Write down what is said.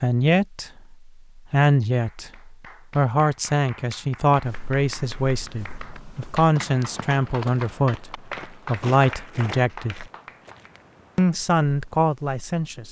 And yet, her heart sank as she thought of graces wasted, of conscience trampled underfoot, of light rejected. The king's son called licentious